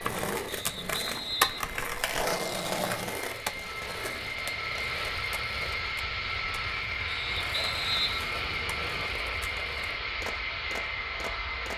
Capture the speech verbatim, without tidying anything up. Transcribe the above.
(no speech)